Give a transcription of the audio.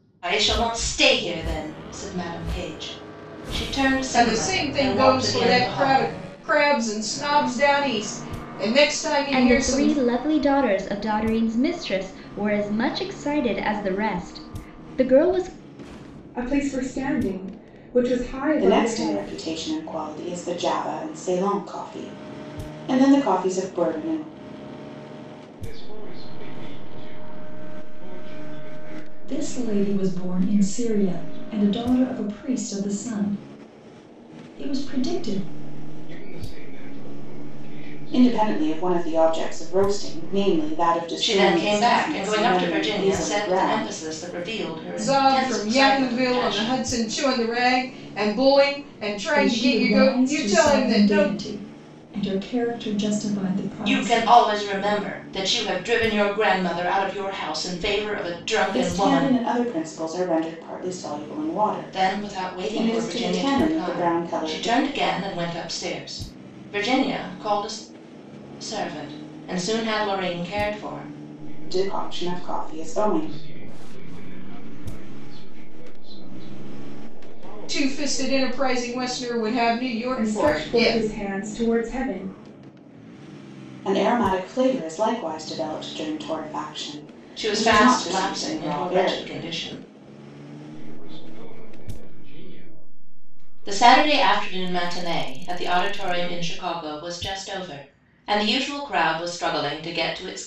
I shall not stay here, then, said Madame Page. She turned suddenly. And the same thing goes for that crowd of crabs and snobs down east. And next time you hear some... And the 3 lovely daughters of Dotterine's mistress were as much excited as the rest. The girl was... a place for standing, which was high above the next in reputation and quality is the Java and Ceylon coffee. And then the coffees of Bourbon and... This lady was born in Syria and a daughter of a priest of the sun. It was predicted. Independently of one of the objects of roasting, namely that of destroying... She then came back, and going up to Virginia, said with an emphasis that revealed her Zog from Yankville on the Hudson chewing the rag, and bullying, and trying to get you go... You tell him that no... And her character justified the promise. You can always remember that you have driven your grandmother out of your house in favor of a drunken woman. Tannin and other principles are rendered partly soluble in water. Then, without waiting for Virginia to reply, she turned again and went upstairs. Virginia called a servant, and soon had Lorraine cared for. Decoction of coffee is owing. Two-fisted enterprising Westerner would have New York and stretched both his hands towards heaven. An aromatic flavor is likewise developed during torrefaction. She was fast lapsing into a wretched condition. The Saturday afternoon matinee at the auditorium in Chicago was just over, and the usual crowd was struggling to get to its